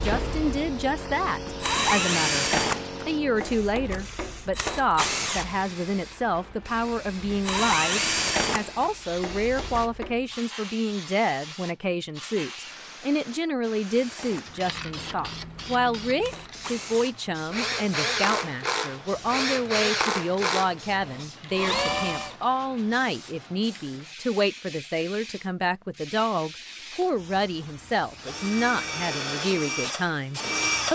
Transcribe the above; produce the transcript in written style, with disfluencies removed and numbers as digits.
Justin did just that, as a matter of fact, a year or two later. But stock that has within itself the power of being live has also rare qualifications for being dead when occasion suits, and it generally did suit Justin's stock. While Rick, his boy chum, and the Scoutmaster were on their way to the old log cabin, there to camp all night if need be, to wait for the sailor to come back with the dog, poor Ruddy himself was not having a very good time.